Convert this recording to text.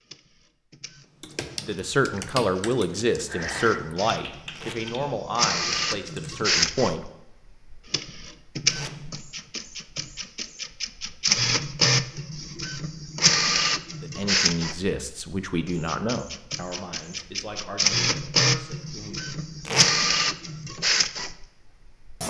that a certain color will exist in a certain light if a normal eye is placed at a certain point. That anything exists which we do not know. Our mind is like our illusion.